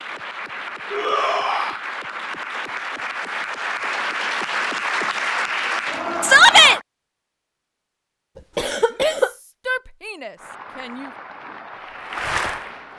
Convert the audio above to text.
Stop it! Mr. Penis, can you...